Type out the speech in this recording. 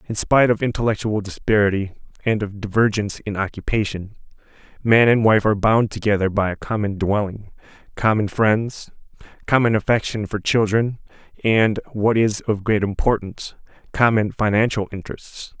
In spite of intellectual disparity and of divergence in occupation, man and wife are bound together by a common dwelling, common friends, common affection for children, and, what is of great importance, common financial interests.